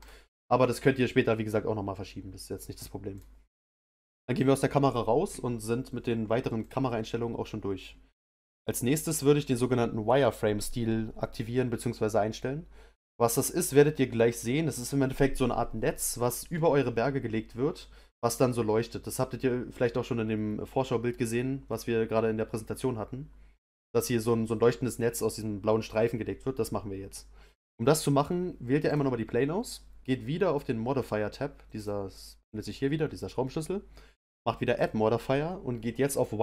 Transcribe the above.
Aber das könnt ihr später, wie gesagt, auch nochmal verschieben. Das ist jetzt nicht das Problem. Dann gehen wir aus der Kamera raus und sind mit den weiteren Kameraeinstellungen auch schon durch. Als nächstes würde ich den sogenannten Wireframe-Stil aktivieren bzw. einstellen. Was das ist, werdet ihr gleich sehen. Das ist im Endeffekt so eine Art Netz, was über eure Berge gelegt wird, was dann so leuchtet. Das habt ihr vielleicht auch schon in dem Vorschaubild gesehen, was wir gerade in der Präsentation hatten. Dass hier so ein leuchtendes Netz aus diesem blauen Streifen gelegt wird. Das machen wir jetzt. Um das zu machen, wählt ihr einmal nochmal die Plane aus, geht wieder auf den Modifier-Tab, findet sich hier wieder, dieser Schraubenschlüssel, macht wieder Add Modifier und geht jetzt auf